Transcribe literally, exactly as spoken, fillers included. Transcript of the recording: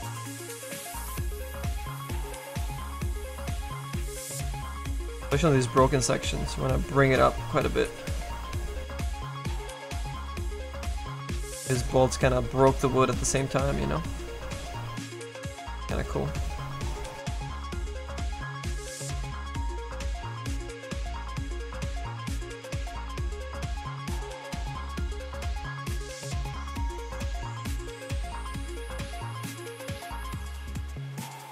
Especially on these broken sections, when I bring it up quite a bit. His bolts kind of broke the wood at the same time, you know? Kind of cool.